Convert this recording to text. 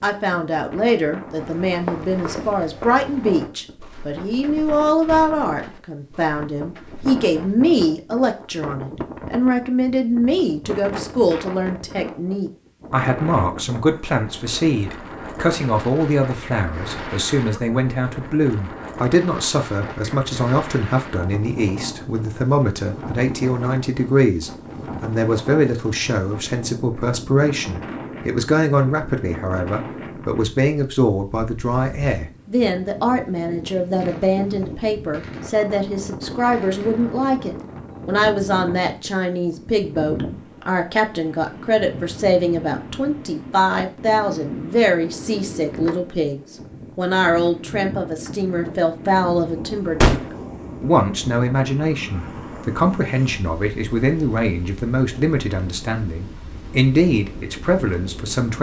I found out later that the man had been as far as Brighton Beach, but he knew all about art, confound him. He gave me a lecture on it, and recommended me to go to school to learn technique. I had marked some good plants for seed, cutting off all the other flowers as soon as they went out of bloom. I did not suffer as much as I often have done in the East with the thermometer at 80 or 90 degrees, and there was very little show of sensible perspiration. It was going on rapidly, however, but was being absorbed by the dry air. Then the art manager of that abandoned paper said that his subscribers wouldn't like it. When I was on that Chinese pig boat, our captain got credit for saving about 25,000 very seasick little pigs, when our old tramp of a steamer fell foul of a timber dock. Wants no imagination. The comprehension of it is within the range of the most limited understanding. Indeed, its prevalence for some